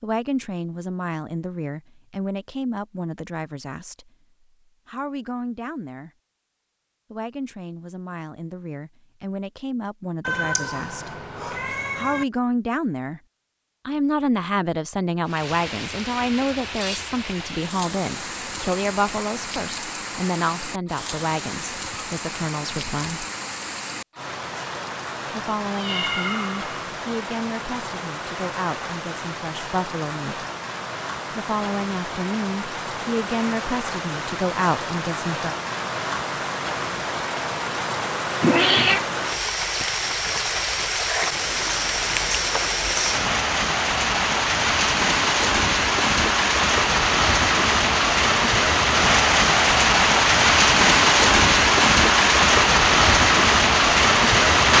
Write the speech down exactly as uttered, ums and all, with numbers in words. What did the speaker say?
The wagon train was a mile in the rear, and when it came up, one of the drivers asked, "How are we going down there?" The wagon train was a mile in the rear, and when it came up, one of the drivers asked, "How are we going down there?" I am not in the habit of sending out my wagons until I know that there is something to be hauled in. Kill your buffaloes first, and then I'll send out the wagons, was the Colonel's reply. The following afternoon, he again requested him to go out and get some fresh buffalo meat. The following afternoon, he again requested him to go out and get some fresh